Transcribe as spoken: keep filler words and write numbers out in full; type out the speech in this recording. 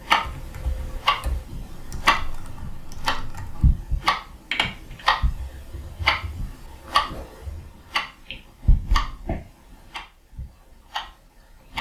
(no speech)